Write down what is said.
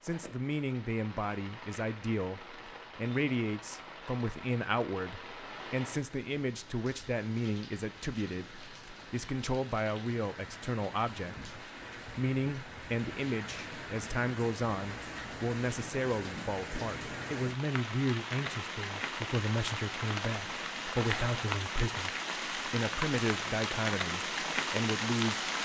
since the meaning they embody is ideal and radiates from within outward, and since the image to which that meaning is attributed is controlled by a real external object, meaning and image, as time goes on, will necessarily fall apart. It was many really anxious days before the messenger came back, but without the little prisoner. In a primitive dichotomy, and would lose